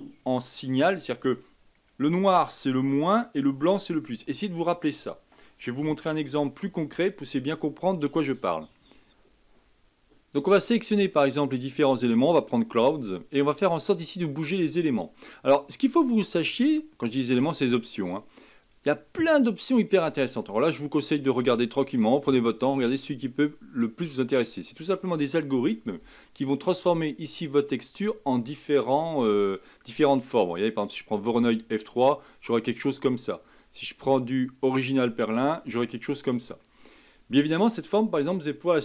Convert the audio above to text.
en signal, c'est-à-dire que le noir c'est le moins et le blanc c'est le plus. Essayez de vous rappeler ça. Je vais vous montrer un exemple plus concret pour bien comprendre de quoi je parle. Donc on va sélectionner par exemple les différents éléments, on va prendre Clouds et on va faire en sorte ici de bouger les éléments. Alors ce qu'il faut que vous sachiez, quand je dis les éléments c'est les options, hein. Il y a plein d'options hyper intéressantes. Alors là je vous conseille de regarder tranquillement, prenez votre temps, regardez celui qui peut le plus vous intéresser. C'est tout simplement des algorithmes qui vont transformer ici votre texture en différentes formes. Vous voyez, par exemple si je prends Voronoi F3, j'aurai quelque chose comme ça. Si je prends du Original Perlin, j'aurai quelque chose comme ça. Bien évidemment cette forme par exemple vous allez pouvoir la